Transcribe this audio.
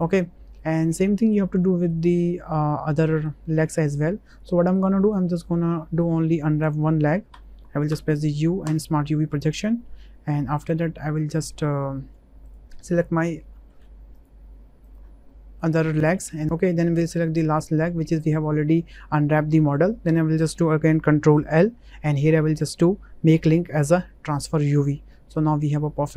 okay. And same thing you have to do with the other legs as well. So what I'm gonna do, I'm just gonna do only unwrap one leg. I will just press the U and smart UV projection, and after that I will just select my other legs, and okay, then we'll select the last leg, which is we have already unwrapped the model. Then I will just do again Control L, and here I will just do make link as a transfer UV. So now we have a perfect